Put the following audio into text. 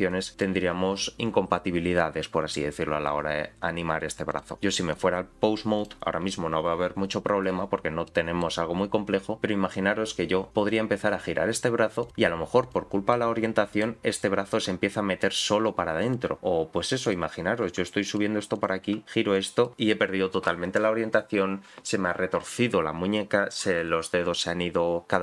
tendríamos incompatibilidades, por así decirlo, a la hora de animar este brazo. Yo, si me fuera al pose mode, ahora mismo no va a haber mucho problema porque no tenemos algo muy complejo, pero imaginaros que yo podría empezar a girar este brazo y a lo mejor por culpa de la orientación este brazo se empieza a meter solo para adentro, o pues eso, imaginaros, yo estoy subiendo esto para aquí, giro esto y he perdido totalmente la orientación, se me ha retorcido la muñeca, los dedos se han ido cada